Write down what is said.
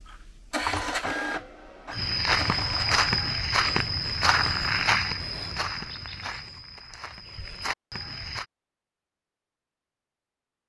(no speech)